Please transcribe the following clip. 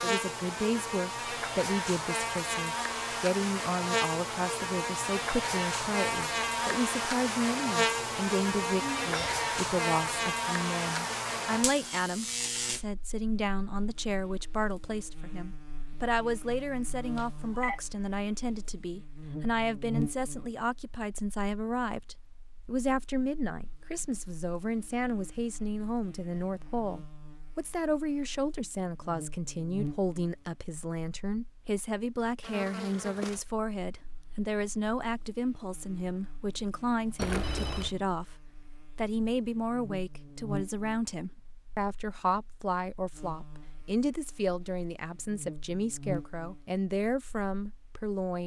It was a good day's work that we did this Christmas, getting the army all across the river so quickly and quietly that we surprised the enemy and gained a victory with the loss of 3 men. "I'm late, Adam," he said, sitting down on the chair which Bartle placed for him. "But I was later in setting off from Broxton than I intended to be, and I have been incessantly occupied since I have arrived." It was after midnight. Christmas was over, and Santa was hastening home to the North Pole. "What's that over your shoulder?" Santa Claus continued, holding up his lantern. "His heavy black hair hangs over his forehead, and there is no active impulse in him which inclines him to push it off, that he may be more awake to what is around him." After hop, fly, or flop into this field during the absence of Jimmy Scarecrow, and there from purloin